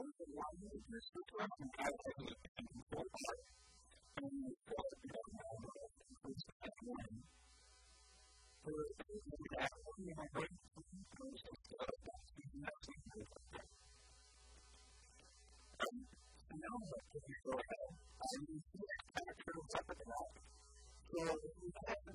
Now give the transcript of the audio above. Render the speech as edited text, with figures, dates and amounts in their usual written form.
(no speech)